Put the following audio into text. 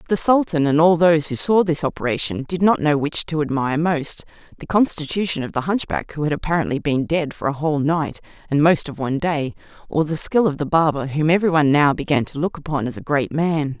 The Sultan and all those who saw this operation did not know which to admire most, the constitution of the hunchback who had apparently been dead for a whole night and most of one day, or the skill of the barber whom everyone now began to look upon as a great man.